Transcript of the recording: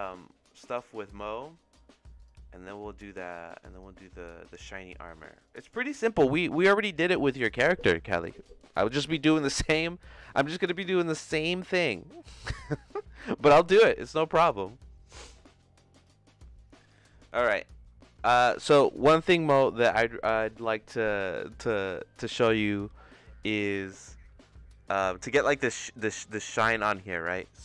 stuff with Mo, and then we'll do that, and then we'll do the shiny armor. It's pretty simple. We already did it with your character, Kelly. I would just be doing the same. I'm just gonna be doing the same thing, but I'll do it. It's no problem. All right. So one thing, Mo, that I'd like to show you is to get like this shine on here, right?